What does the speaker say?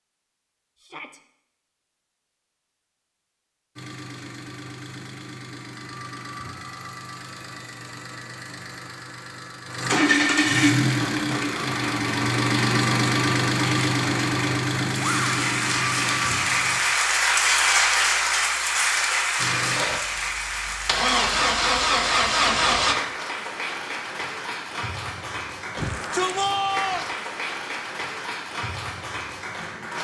Shit!